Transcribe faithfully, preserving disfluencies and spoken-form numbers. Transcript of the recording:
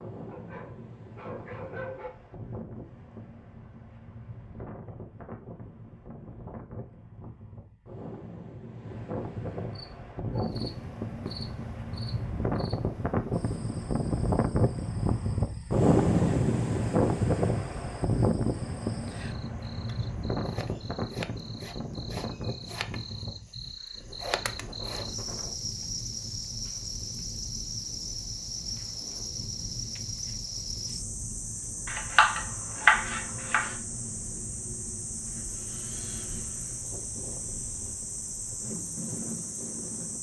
(no speech)